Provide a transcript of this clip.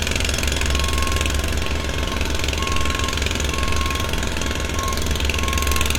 (no speech)